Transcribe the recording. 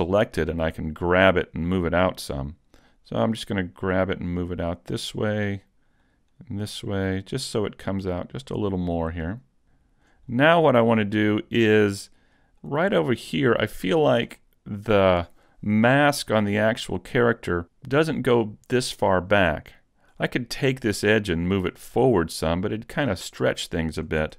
selected and I can grab it and move it out some. So I'm just going to grab it and move it out this way and this way, just so it comes out just a little more here. Now what I want to do is right over here, I feel like the mask on the actual character doesn't go this far back. I could take this edge and move it forward some, but it'd kind of stretch things a bit.